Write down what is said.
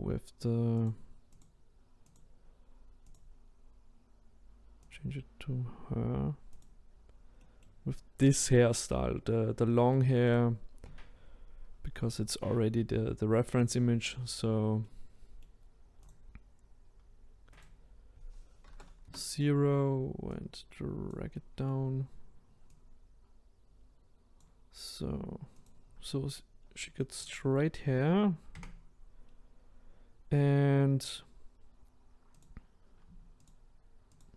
with the change it to her with this hairstyle, the long hair, because it's already the reference image. So 0 and drag it down. So she gets straight hair, and